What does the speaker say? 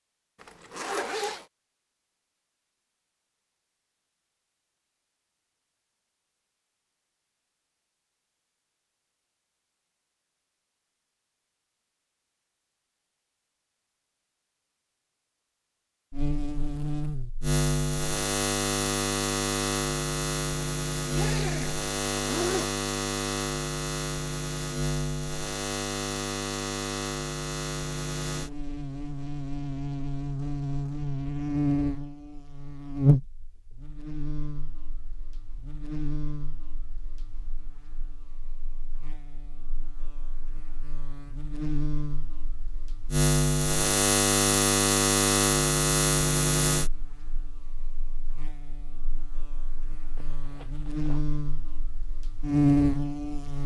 (no speech)